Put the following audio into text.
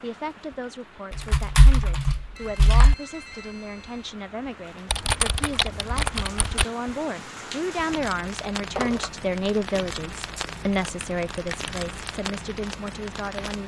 The effect of those reports was that hundreds, who had long persisted in their intention of emigrating, refused at the last moment to go on board, threw down their arms, and returned to their native villages. "Unnecessary for this place," said Mr. Dinsmore to his daughter one evening,